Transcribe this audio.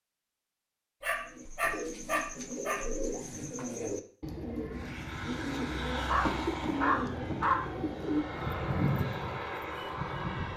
(no speech)